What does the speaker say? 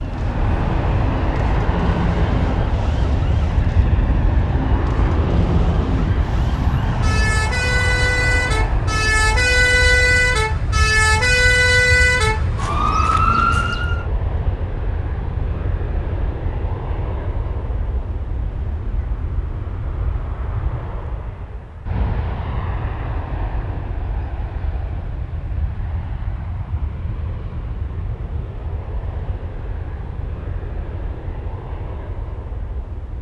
(no speech)